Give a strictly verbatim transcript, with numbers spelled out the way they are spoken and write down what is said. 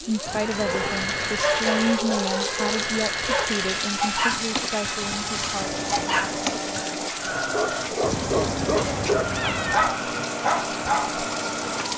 In spite of everything, this strange man hadn't yet succeeded in completely stifling his heart.